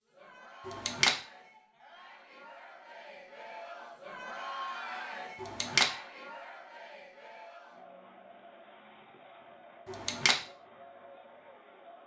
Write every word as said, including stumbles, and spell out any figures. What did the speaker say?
(no speech)